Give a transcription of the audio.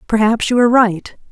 Perhaps you are right.